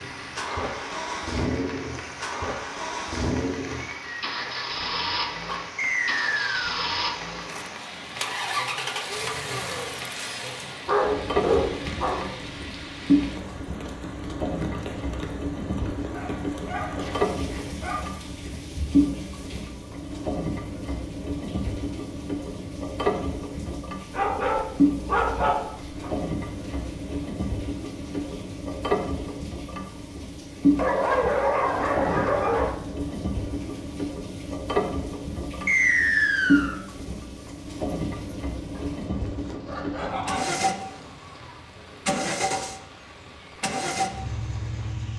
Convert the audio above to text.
(no speech)